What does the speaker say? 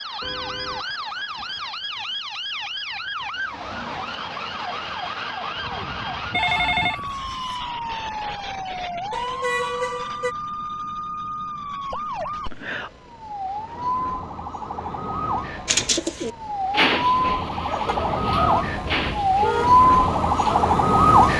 (no speech)